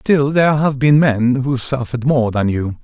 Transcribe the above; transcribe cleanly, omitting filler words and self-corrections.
Still, there have been men who suffered more than you.